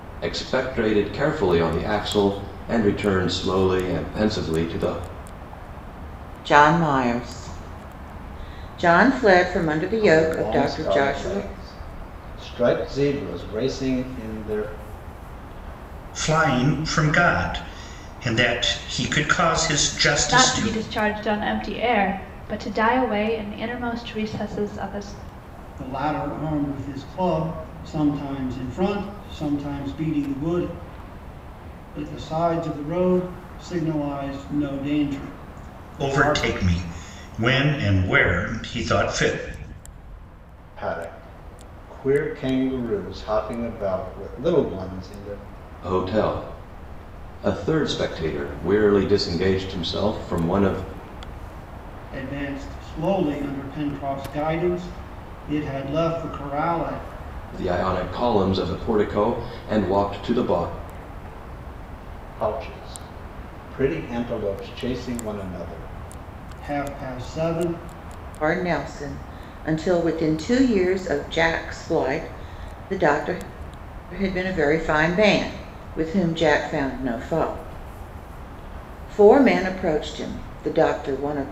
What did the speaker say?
expectorated carefully on the axle, and returned slowly and pensively to the... John Myers. John fled from under the yoke of Dr. Joshua. Striped zebras racing in their... Flying from God, and that he could cause his justice not to be discharged on empty air, but to die away in the innermost recesses of his... The latter armed with his club, sometimes in front, sometimes beating the wood. At the sides of the road signalized no danger. Overtake me, when and where he thought fit. Paddock. Queer kangaroos hopping about with little ones in their... Hotel. A third spectator wearily disengaged himself from one of... Advanced slowly under Pencroft's guidance. It had left the corral at the Ionic columns of the portico and walked to the bottom. Pouches. Pretty antelopes chasing one another. 7:30. Or Nelson, until within 2 years of Jack's flight, the doctor had been a very fine man, with whom Jack found no fault. 4 men approached him, the doctor one of